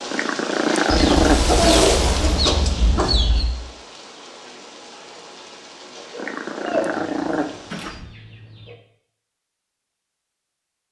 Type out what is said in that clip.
(no speech)